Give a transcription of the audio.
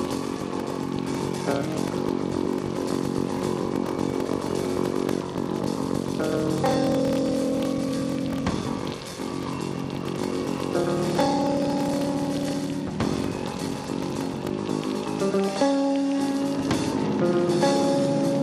(no speech)